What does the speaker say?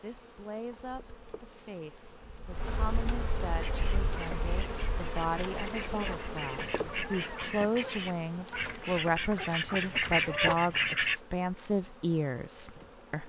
This blaze up the face was commonly said to resemble the body of a butterfly, whose closed wings were represented by the dog's expansive ears.